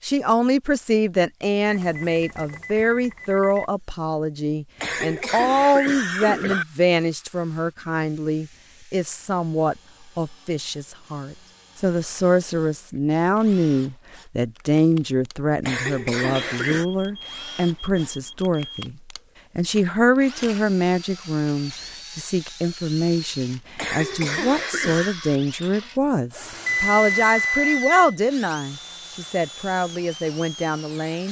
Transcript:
She only perceived that Anne had made a very thorough apology, and all resentment vanished from her kindly, if somewhat officious heart. So the sorceress now knew that danger threatened her beloved ruler and Princess Dorothy, and she hurried to her magic room to seek information as to what sort of danger it was. "Apologized pretty well, didn't I?" she said proudly as they went down the lane.